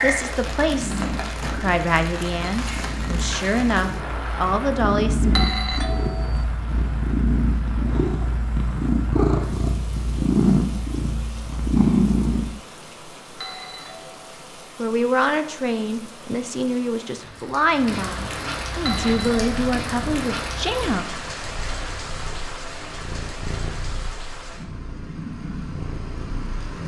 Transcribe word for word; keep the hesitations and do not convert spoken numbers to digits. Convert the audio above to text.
This is the place, cried Raggedy Ann. And sure enough, all the dollies where we were on a train and the scenery was just flying by. I do believe you are covered with jam.